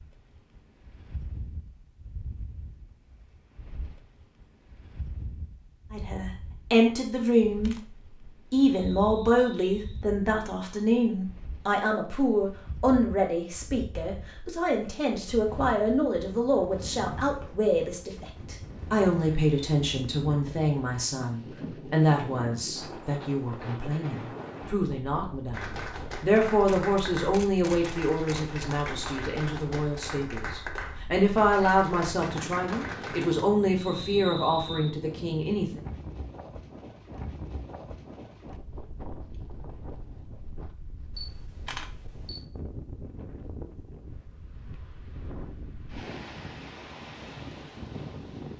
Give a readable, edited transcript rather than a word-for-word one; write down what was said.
Her entered the room even more boldly than that afternoon. I am a poor, unready speaker, but I intend to acquire a knowledge of the law which shall outweigh this defect. I only paid attention to one thing, my son, and that was that you were complaining. Truly not, madame. Therefore the horses only await the orders of His Majesty to enter the royal stables. And if I allowed myself to try them, it was only for fear of offering to the king anything.